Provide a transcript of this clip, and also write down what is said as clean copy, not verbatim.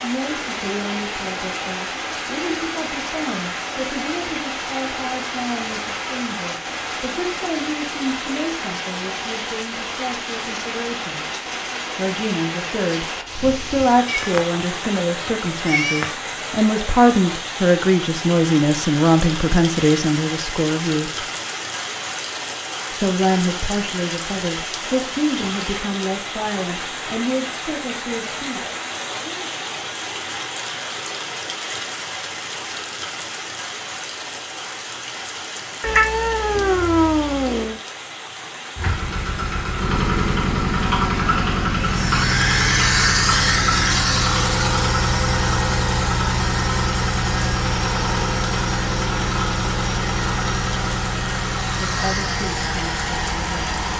Muito bem, Francesca. Even people pretend, but the real detective has no need to change it. The critical engineer seems to know something which he is going to test your consideration. Regina, the third, was still at school under similar circumstances, and was pardoned her egregious noisiness and romping propensities under the score of youth. So Len had partially recovered, his sneezing had become less violent, and he had struggled to his feet. His father stooped to inspect the room.